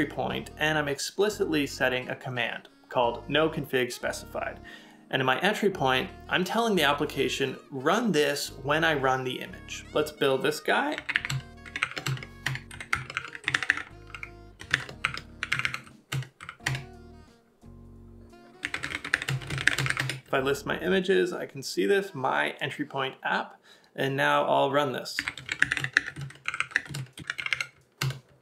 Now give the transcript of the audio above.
point, and I'm explicitly setting a command called noconfig_specified. And in my entry point, I'm telling the application, run this when I run the image. Let's build this guy. If I list my images, I can see this, my entry point app, and now I'll run this.